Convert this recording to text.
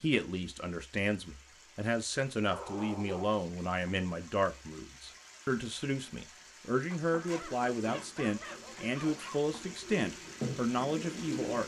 He at least understands me, and has sense enough to leave me alone when I am in my dark moods. Her to seduce me, urging her to apply without stint, and to its fullest extent, her knowledge of evil art